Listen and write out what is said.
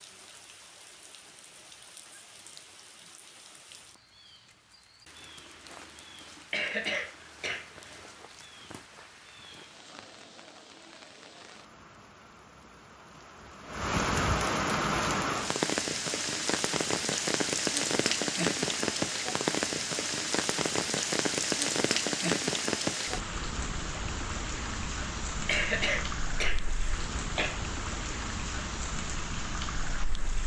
(no speech)